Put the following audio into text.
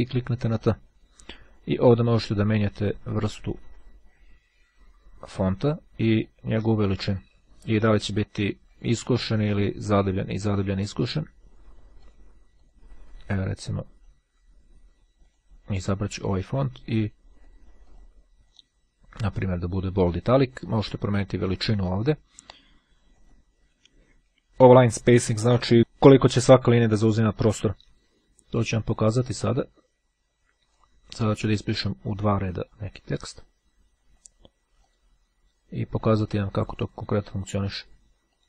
i kliknete na to. I ovdje možete da menjate vrstu fonta i njegovu veličinu. I da li će biti iskušen ili zadebljen i zadebljen iskušen. Evo recimo, izabrat ću ovaj font i na primjer da bude bold italic. Možete promijeniti veličinu ovdje. Ovo line spacing znači koliko će svaka linija da zauzima prostor. To ću vam pokazati sada. Sada ću da ispišem u 2 reda neki tekst. I pokazati vam kako to konkretno funkcioniše.